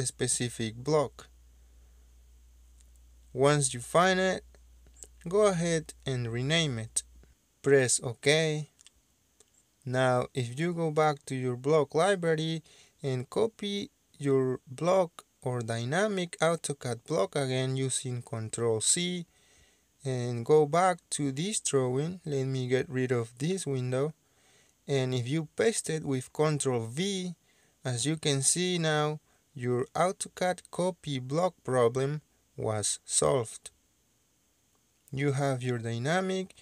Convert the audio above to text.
specific block. Once you find it, go ahead and rename it. Press OK. Now if you go back to your block library and copy your block or dynamic AutoCAD block again using Ctrl+C and go back to this drawing, let me get rid of this window, and if you paste it with Ctrl+V, as you can see now, your AutoCAD copy block problem was solved. You have your dynamic,